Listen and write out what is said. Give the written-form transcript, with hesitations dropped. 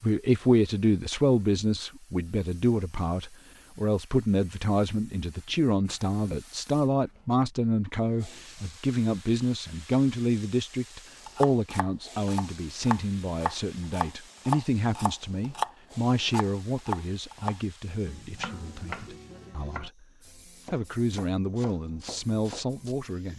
If we're to do the swell business, we'd better do it apart, or else put an advertisement into the Cheer-on Star that Starlight, Marston & Co. are giving up business and going to leave the district, all accounts owing to be sent in by a certain date. Anything happens to me, my share of what there is I give to her, if she will take it. Starlight. Have a cruise around the world and smell salt water again.